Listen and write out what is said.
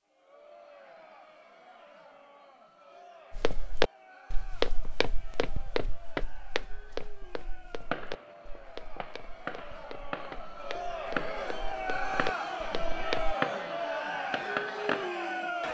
(no speech)